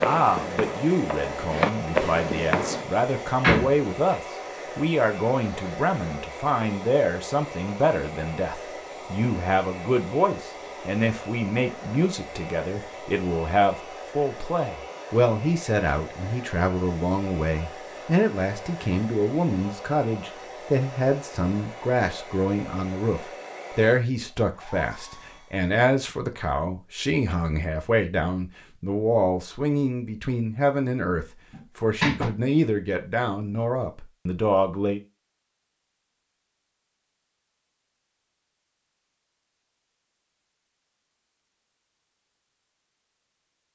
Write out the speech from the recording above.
"Ah, but you, Red Comb," replied the Ass, "rather come away with us. We are going to Bremen to find there something better than death. You have a good voice, and if we make music together it will have full play." Well, he set out, and he travelled a long way, and at last he came to a woman's cottage that had some grass growing on the roof. There he stuck fast, and as for the cow, she hung half way down the wall, swinging between heaven and earth, for she could neither get down nor up. The dog lay